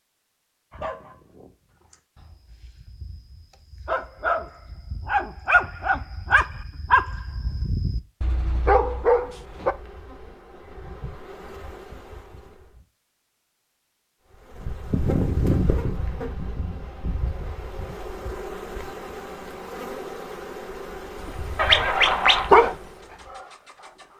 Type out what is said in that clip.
(no speech)